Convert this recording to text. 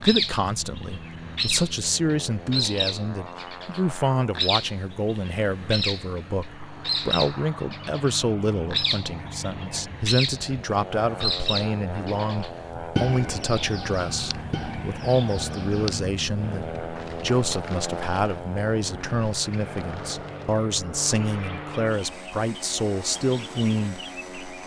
Did it constantly, with such a serious enthusiasm that he grew fond of watching her golden hair bent over a book, brow wrinkled ever so little at hunting her sentence. His entity dropped out of her plane, and he longed only to touch her dress, with almost the realization that Joseph must have had of Mary's eternal significance. Stars and singing, and Clara's bright soul still gleamed